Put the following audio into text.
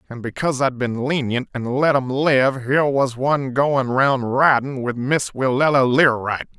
And because I'd been lenient and let 'em live, here was one going round riding with Miss Willella Learight.